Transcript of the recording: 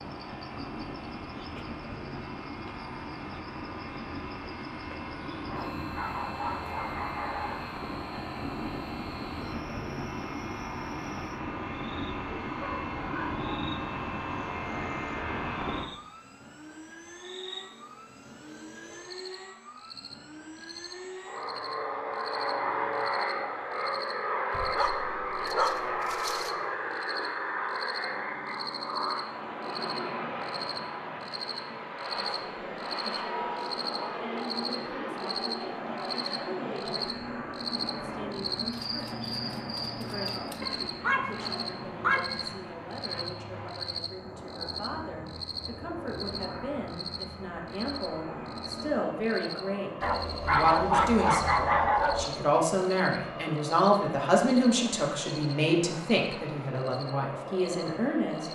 Very great. While he was doing so, she could also marry, and resolve that the husband whom she took should be made to think that he had a loving wife. He is in earnest